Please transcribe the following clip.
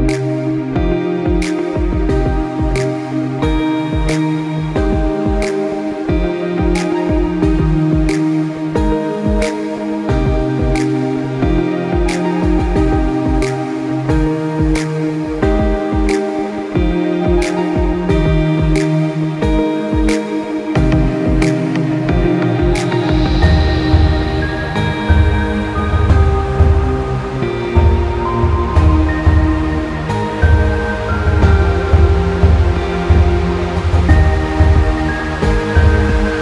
(no speech)